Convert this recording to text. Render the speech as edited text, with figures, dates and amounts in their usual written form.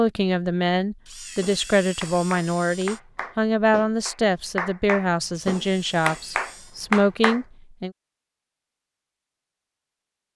Looking of the men, the discreditable minority, hung about on the steps of the beer houses and gin shops, smoking